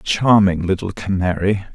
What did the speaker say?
charming little canary.